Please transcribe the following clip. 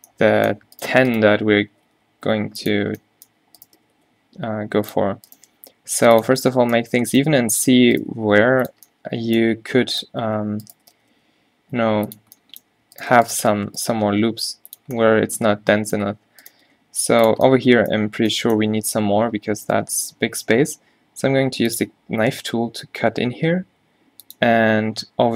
the 10 that we're going to go for. So first of all, make things even and see where you could you know, have some more loops where it's not dense enough. So over here I'm pretty sure we need some more because that's big space. So I'm going to use the knife tool to cut in here, and over